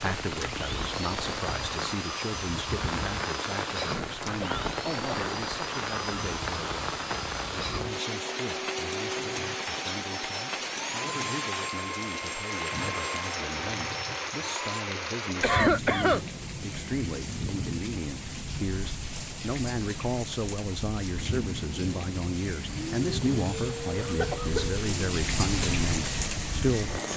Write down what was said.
Afterwards, I was not surprised to see the children skipping backwards after her, exclaiming, "Oh, Mother, it is such a lovely day for a walk." "You are so strict, and ask your aunt for Sunday talk?" However legal it may be to pay what never has been done, this style of business seems to me extremely inconvenient. Here's no man recalls so well as I your services in bygone years, and this new offer, I admit, is very, very kindly meant. Still,